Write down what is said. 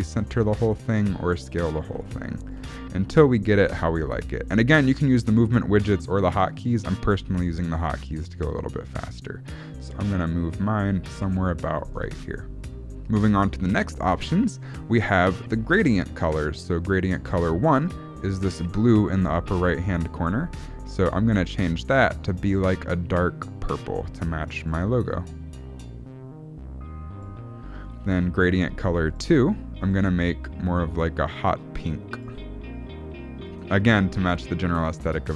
center the whole thing or scale the whole thing until we get it how we like it. And again, you can use the movement widgets or the hotkeys. I'm personally using the hotkeys to go a little bit faster. So I'm gonna move mine somewhere about right here. Moving on to the next options, we have the gradient colors. So gradient color 1 is this blue in the upper right hand corner. So I'm gonna change that to be like a dark purple to match my logo. Then gradient color 2, I'm gonna make more of like a hot pink. Again, to match the general aesthetic of